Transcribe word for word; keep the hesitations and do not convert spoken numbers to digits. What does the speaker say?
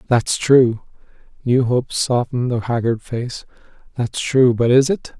That's true. New hope softened the haggard face. That's true, but is it?